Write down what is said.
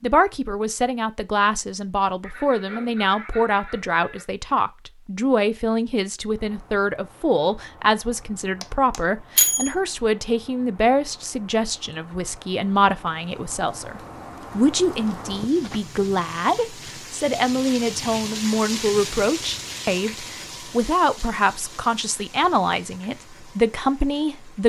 The barkeeper was setting out the glasses and bottle before them, and they now poured out the draught as they talked, Drouet filling his to within a third of full, as was considered proper, and Hurstwood taking the barest suggestion of whiskey and modifying it with seltzer. "Would you indeed be glad?" said Emily in a tone of mournful reproach, without perhaps consciously analyzing it, the company, the